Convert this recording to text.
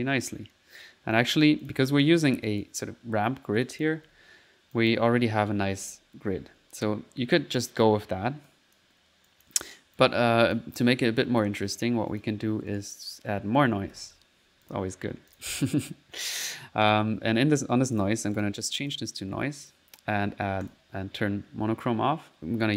nicely. And actually, because we're using a sort of ramp grid here, we already have a nice grid. So you could just go with that. But to make it a bit more interesting, what we can do is add more noise. It's always good. And on this noise, I'm going to just change this to noise and turn monochrome off. I'm going to